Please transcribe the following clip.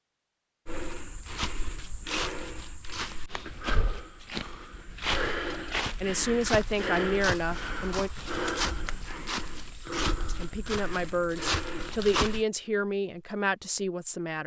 And as soon as I think I'm near enough, I'm picking up my birds till the Indians hear me and come out to see what's the matter.